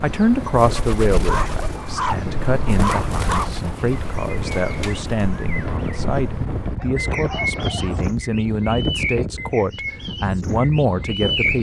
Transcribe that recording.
I turned across the railroad tracks and cut in behind some freight cars that were standing on the siding. The corpus proceedings in a United States court, and one more to get the